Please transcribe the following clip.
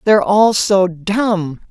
They're all so dumb.